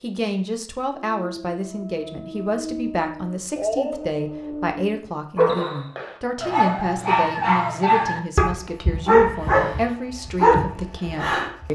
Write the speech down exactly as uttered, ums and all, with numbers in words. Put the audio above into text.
He gained just twelve hours by this engagement. He was to be back on the sixteenth day by eight o'clock in the evening. D'Artagnan passed the day in exhibiting his musketeer's uniform in every street of the camp.